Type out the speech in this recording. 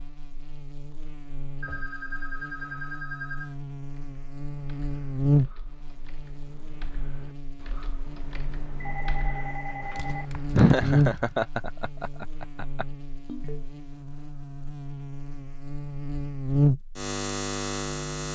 (no speech)